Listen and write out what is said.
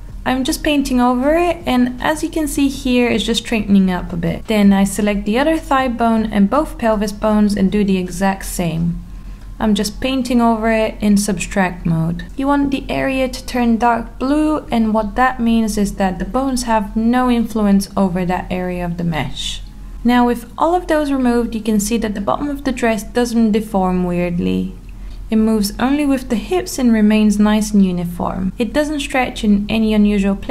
I'm just painting over it, and as you can see here, it's just straightening up a bit. Then I select the other thigh bone and both pelvis bones and do the exact same. I'm just painting over it in subtract mode. You want the area to turn dark blue, and what that means is that the bones have no influence over that area of the mesh. Now with all of those removed, you can see that the bottom of the dress doesn't deform weirdly. It moves only with the hips and remains nice and uniform. It doesn't stretch in any unusual place.